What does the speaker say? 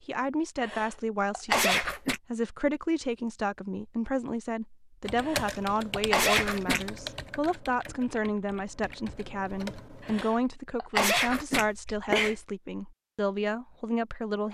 He eyed me steadfastly whilst he spoke, as if critically taking stock of me, and presently said, "The devil hath an odd way of ordering matters." Full of thoughts concerning them, I stepped into the cabin, and going to the cook room, found Tassard still heavily sleeping. Sylvia, holding up her little